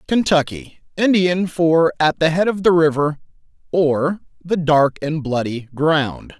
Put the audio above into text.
Kentucky, Indian for at the head of the river or the dark and bloody ground.